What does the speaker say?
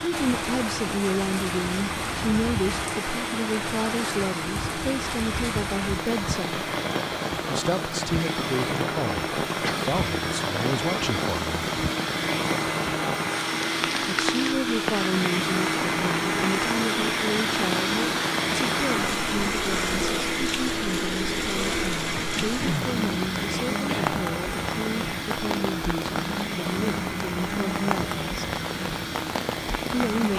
Even absently around the room, she noticed the packet of her father's letters placed on the table by her bedside. She stopped the steam at the gate of the hall. Thought someone was watching for her. But she heard her father mention it to her in the time of her early childhood as a girl named Glenn suspicion confidence toward him. David for money was able to her the key to become a duty that lived in the North Mountains. The young